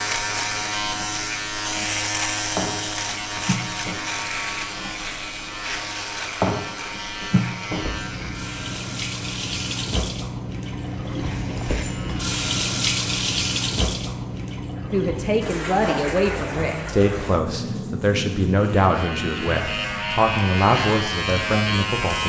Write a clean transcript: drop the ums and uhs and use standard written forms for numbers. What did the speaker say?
Who had taken Ruddy away from Rick. Stayed close, that there should be no doubt whom she was with, talking in loud voices of their friends on the football team.